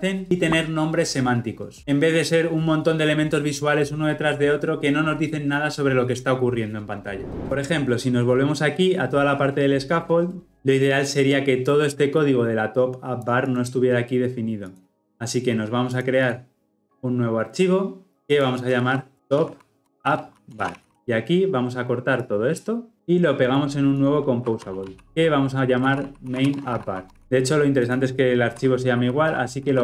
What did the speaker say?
y tener nombres semánticos, en vez de ser un montón de elementos visuales uno detrás de otro que no nos dicen nada sobre lo que está ocurriendo en pantalla. Por ejemplo, si nos volvemos aquí a toda la parte del scaffold, lo ideal sería que todo este código de la top app bar no estuviera aquí definido. Así que nos vamos a crear un nuevo archivo que vamos a llamar top app bar. Y aquí vamos a cortar todo esto y lo pegamos en un nuevo composable que vamos a llamar main app bar. De hecho, lo interesante es que el archivo se llame igual, así que lo